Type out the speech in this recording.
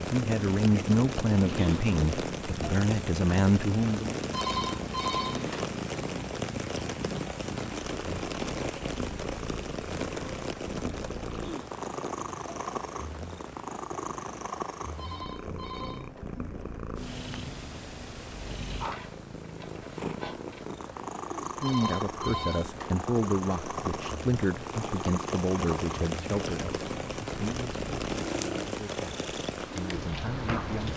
He had arranged no plan of campaign, but Garnett is a man to whom... Screamed out a curse at us and hurled a rock which splintered up against the boulder which had sheltered us. And I was entirely preoccupied